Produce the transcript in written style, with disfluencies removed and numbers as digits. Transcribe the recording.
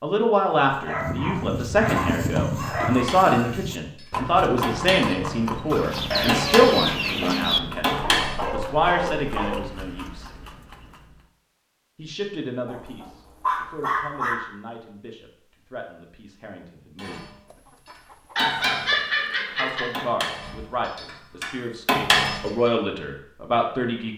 A little while after, the youth let the second hare go, and they saw it in the kitchen, and thought it was the same they had seen before, and still wanted to run out and catch it. But the squire said again it was no use. He shifted another piece, a sort of combination knight and bishop, to threaten the piece Harrington had moved. Household guards, with rifles, a spear of state, a royal litter, about 30 geeks.